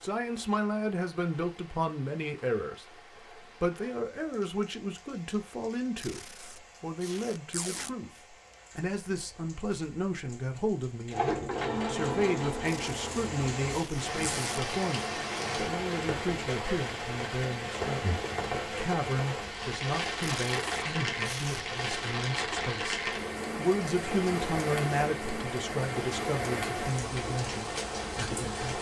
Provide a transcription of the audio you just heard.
Science, my lad, has been built upon many errors, but they are errors which it was good to fall into, for they led to the truth. And as this unpleasant notion got hold of me, I surveyed with anxious scrutiny the open spaces before me, but no living creature appeared in the barren sky. The cavern does not convey anything of this immense space. Words of human tongue are inadequate to describe the discoveries of human invention, and the